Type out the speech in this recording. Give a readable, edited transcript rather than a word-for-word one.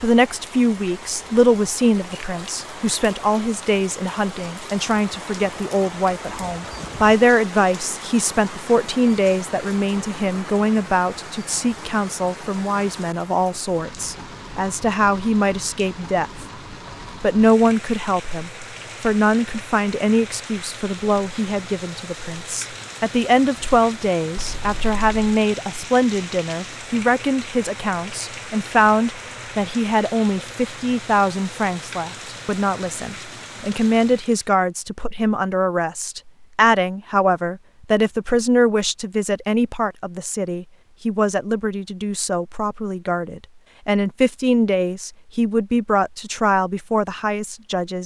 For the next few weeks, little was seen of the prince, who spent all his days in hunting and trying to forget the old wife at home. By their advice, he spent the 14 days that remained to him going about to seek counsel from wise men of all sorts, as to how he might escape death. But no one could help him, for none could find any excuse for the blow he had given to the prince. At the end of 12 days, after having made a splendid dinner, he reckoned his accounts and found that he had only 50,000 francs left, would not listen, and commanded his guards to put him under arrest, adding, however, that if the prisoner wished to visit any part of the city, he was at liberty to do so properly guarded, and in 15 days he would be brought to trial before the highest judges